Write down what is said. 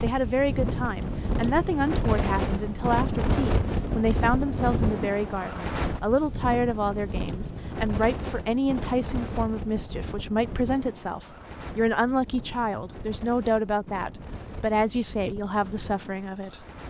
They had a very good time, and nothing untoward happened until after tea, when they found themselves in the berry garden, a little tired of all their games, and ripe for any enticing form of mischief which might present itself. You're an unlucky child, there's no doubt about that, but, as you say, you'll have the suffering of it."